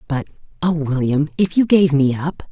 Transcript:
But, oh, William, if you gave me up,